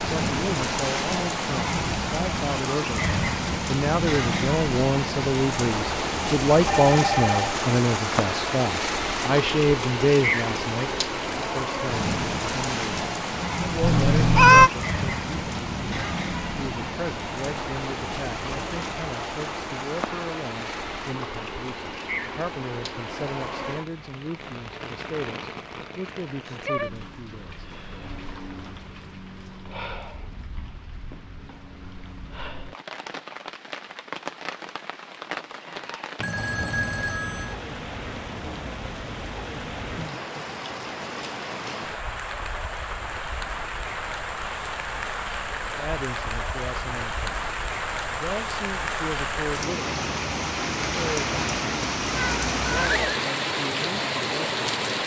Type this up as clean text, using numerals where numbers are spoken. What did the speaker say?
in so almost cloud-clouded over. And now there is a gentle, warm, southerly breeze with light falling snow and an overcast sky. I shaved and bathed last night, first time in 10 days. I wore leather sandals because he was a present wedged in with the pack, and I think kind of hopes to warp her along in the Hayabusa. The carpenter has been setting up standards and roof beams for the stables, which will be completed in a few days. Bad incident for us in any case. The dogs seem to feel the cold with us. The fur is on. The water is starting to cool in, so the rest of the